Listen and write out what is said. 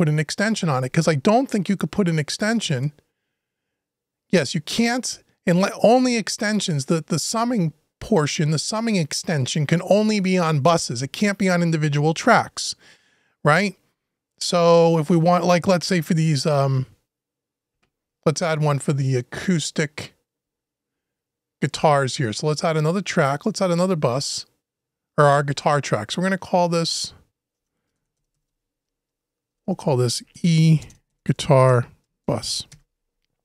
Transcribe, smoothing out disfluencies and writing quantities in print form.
put an extension on it, because I don't think you could put an extension. Yes, you can't, and only extensions, the summing portion, the summing extension can only be on buses. It can't be on individual tracks, right? So if we want, like, let's say for these, let's add one for the acoustic guitars here. So let's add another track. Let's add another bus, or our guitar track. So we're going to call this, we'll call this E guitar bus.